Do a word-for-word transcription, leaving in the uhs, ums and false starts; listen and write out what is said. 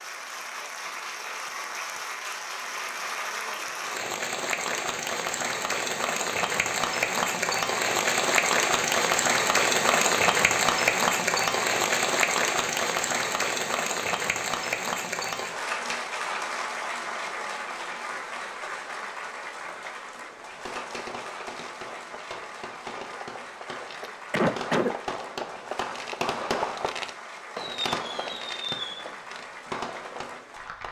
(no speech)